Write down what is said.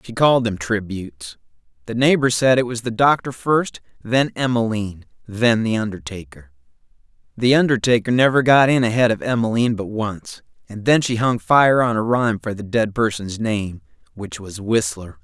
She called them tributes. The neighbor said it was the doctor first, then Emmeline, then the undertaker. The undertaker never got in ahead of Emmeline but once, and then she hung fire on a rhyme for the dead person's name, which was Whistler.